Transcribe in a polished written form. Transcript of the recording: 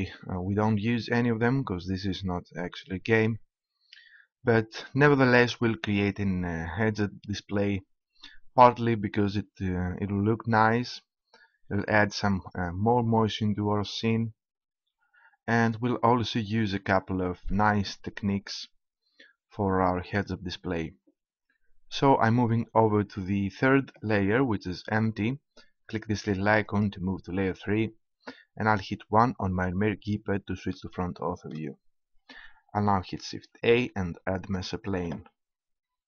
we don't use any of them because this is not actually a game, but nevertheless we'll create an heads-up display, partly because it will look nice. It'll add some more motion to our scene, and we'll also use a couple of nice techniques for our heads-up display. So I'm moving over to the third layer, which is empty. Click this little icon to move to layer 3, and I'll hit 1 on my mirror keypad to switch to front author view. I'll now hit Shift A and add mesoplane.